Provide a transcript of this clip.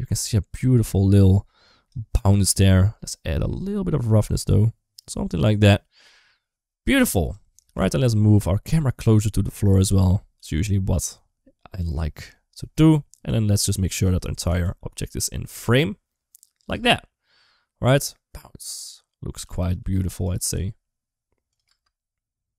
You can see a beautiful little bounce there. Let's add a little bit of roughness though. Something like that. Beautiful. Right, and let's move our camera closer to the floor as well. It's usually what I like to do. And then let's just make sure that the entire object is in frame. Like that. Right? Bounce. Looks quite beautiful, I'd say.